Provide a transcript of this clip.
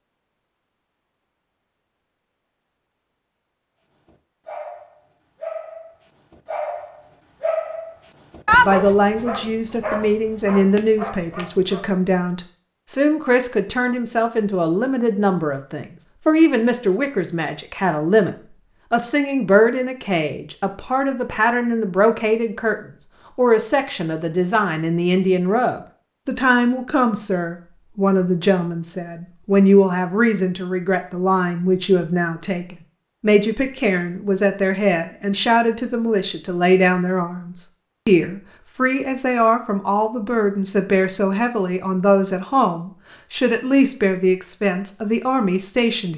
By the language used at the meetings and in the newspapers which have come down to. Soon Chris could turn himself into a limited number of things, for even Mr. Wicker's magic had a limit. A singing bird in a cage, a part of the pattern in the brocaded curtains, or a section of the design in the Indian rug. "The time will come, sir," one of the gentlemen said, "when you will have reason to regret the line which you have now taken." Major Pitcairn was at their head and shouted to the militia to lay down their arms. Here, free as they are from all the burdens that bear so heavily on those at home, should at least bear the expense of the army stationed